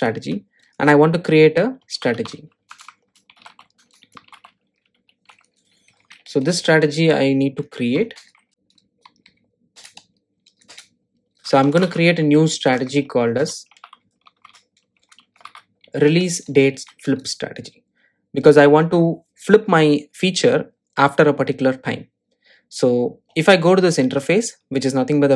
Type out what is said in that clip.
strategy, and I want to create a strategy. So this strategy I need to create. So I'm going to create a new strategy called as release dates flip strategy, because I want to flip my feature after a particular time. So if I go to this interface, which is nothing but the